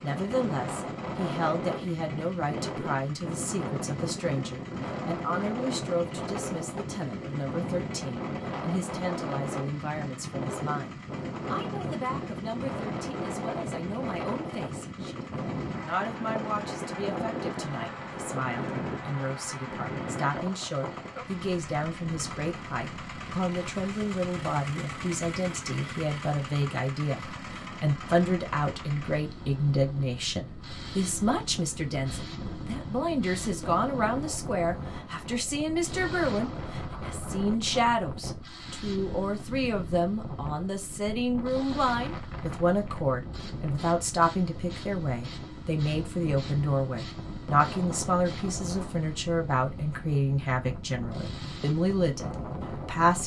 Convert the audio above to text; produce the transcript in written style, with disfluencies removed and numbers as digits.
Nevertheless, he held that he had no right to pry into the secrets of the stranger, and honorably strove to dismiss the tenant of number 13 and his tantalizing environments from his mind. "I know the back of number 13 as well as I know my own face," she declared. "Not if my watch is to be effective tonight," he smiled, and rose to depart. Stopping short, he gazed down from his great height upon the trembling little body of whose identity he had but a vague idea, and thundered out in great indignation. "This much, Mr. Denson. That Blinders has gone around the square after seeing Mr. Berwin, and has seen shadows, 2 or 3 of them on the sitting-room blind." With one accord, and without stopping to pick their way, they made for the open doorway, knocking the smaller pieces of furniture about and creating havoc generally. Dimly lit, past